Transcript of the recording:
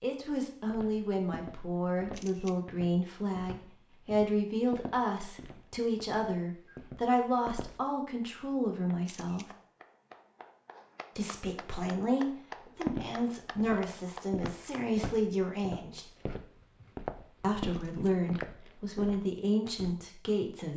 It was only when my poor little green flag had revealed us to each other that I lost all control over myself. To speak plainly, the man's nervous system is seriously deranged. Afterward learned was one of the ancient gates of